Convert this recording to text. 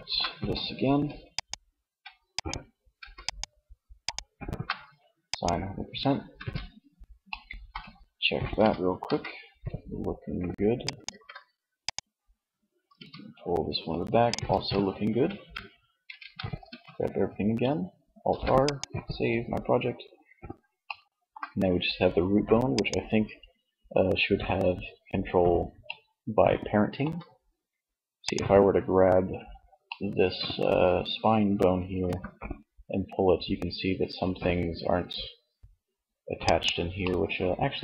this again. Sign 100%. Check that real quick. Looking good. Pull this one to the back. Also looking good. Grab everything again. Alt-R. Save my project. Now we just have the root bone, which I think should have control by parenting. See, if I were to grab this spine bone here and pull it, you can see that some things aren't attached in here, which actually